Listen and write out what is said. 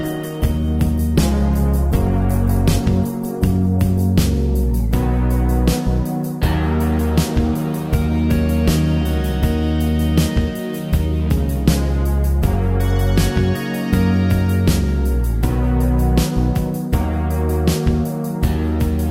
(no speech)